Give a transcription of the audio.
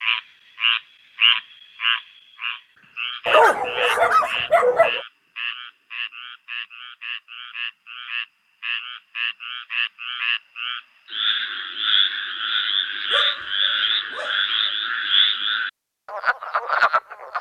(no speech)